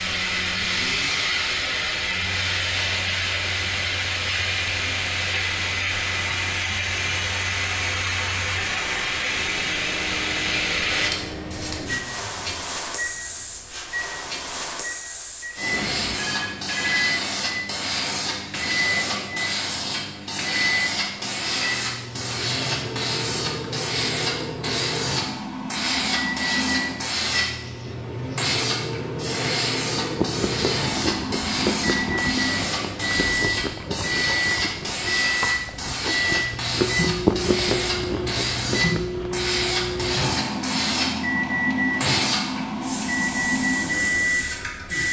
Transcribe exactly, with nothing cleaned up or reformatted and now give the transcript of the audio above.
(no speech)